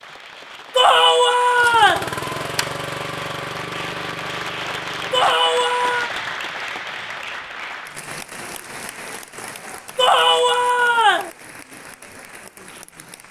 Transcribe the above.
Forward! Forward! Forward!